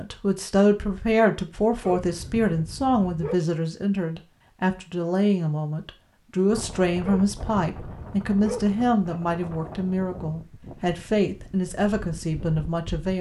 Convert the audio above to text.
who had stood prepared to pour forth his spirit in song when the visitors entered, after delaying a moment, drew a strain from his pipe and commenced a hymn that might have worked a miracle, had faith and its efficacy been of much avail.